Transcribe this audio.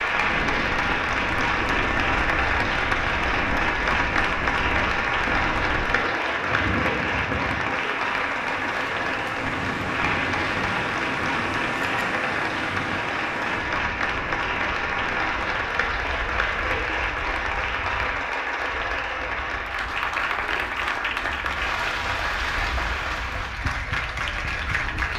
(no speech)